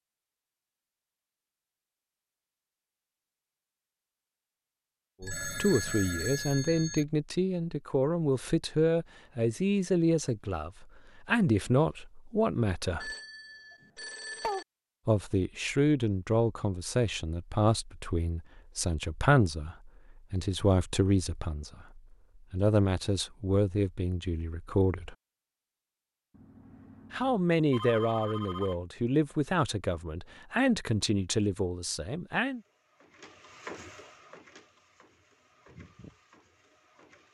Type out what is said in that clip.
2 or 3 years, and then dignity and decorum will fit her as easily as a glove. And if not, what matter? Of the shrewd and droll conversation that passed between Sancho Panza and his wife Teresa Panza, and other matters worthy of being duly recorded. How many there are in the world who live without a government, and continue to live all the same, and